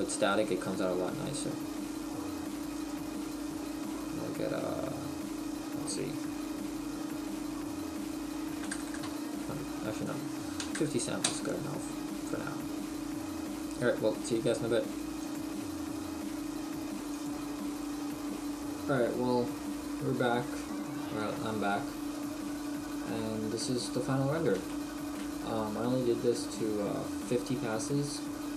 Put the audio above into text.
With static, it comes out a lot nicer. Look at let's see. Actually, no. 50 samples is good enough for now. Alright, well, see you guys in a bit. Alright, well, we're back. Well, I'm back. And this is the final render. I only did this to 50 passes.